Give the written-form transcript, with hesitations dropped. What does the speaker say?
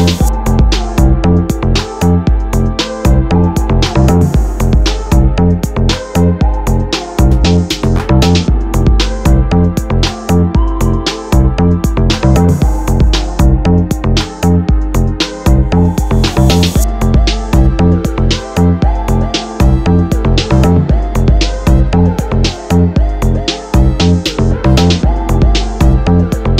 (no speech)